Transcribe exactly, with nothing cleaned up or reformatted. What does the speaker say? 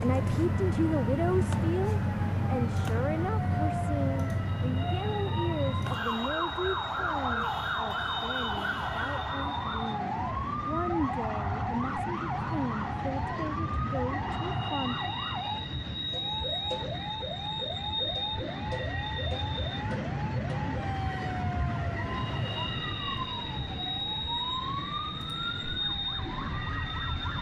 and I peeked into the widow's field, and sure enough, we're seeing the yellow ears of the mildewed pine all standing out and green. One day, a messenger came for the tailor to go to a farm.